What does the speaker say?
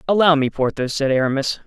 "Allow me, Porthos," said Aramis.